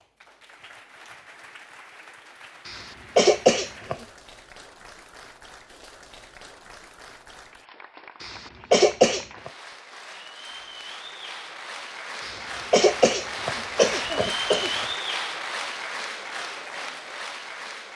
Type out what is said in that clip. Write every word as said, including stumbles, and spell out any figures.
(no speech)